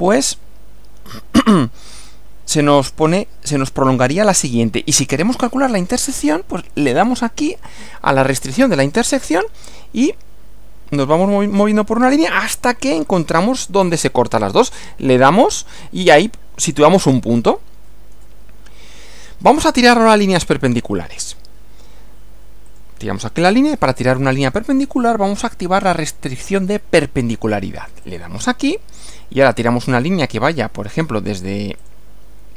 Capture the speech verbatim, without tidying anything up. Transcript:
pues se nos pone, se nos prolongaría la siguiente. Y si queremos calcular la intersección, pues le damos aquí a la restricción de la intersección y nos vamos movi moviendo por una línea hasta que encontramos donde se cortan las dos. Le damos y ahí situamos un punto. Vamos a tirar ahora líneas perpendiculares. Tiramos aquí la línea y para tirar una línea perpendicular vamos a activar la restricción de perpendicularidad. Le damos aquí y ahora tiramos una línea que vaya, por ejemplo, desde